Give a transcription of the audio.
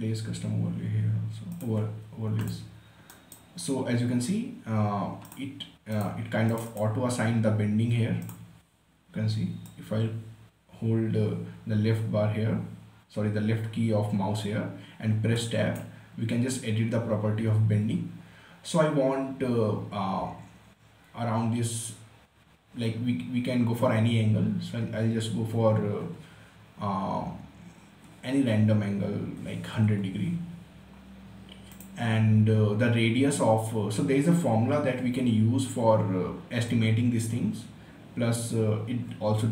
place custom overlay here also, overlays. So as you can see, it kind of auto assign the bending here. You can see if I hold the left bar here, sorry, the left key of mouse here and press tab, we can just edit the property of bending. So I want around this, like we can go for any angle. So I'll just go for any random angle like 100 degree. And the radius of, so there is a formula that we can use for estimating these things, plus it also